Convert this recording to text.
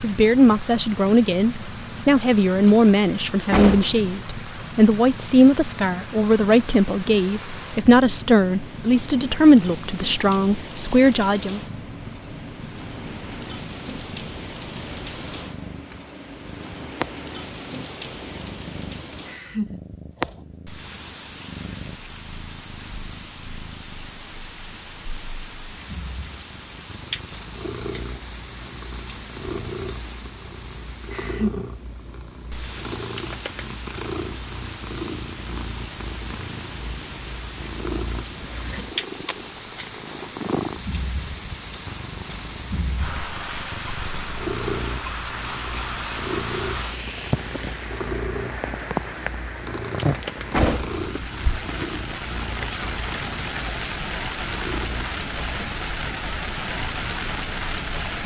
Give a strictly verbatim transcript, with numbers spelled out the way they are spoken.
His beard and mustache had grown again, now heavier and more mannish from having been shaved, and the white seam of a scar over the right temple gave, if not a stern, at least a determined look to the strong, square-jawed young.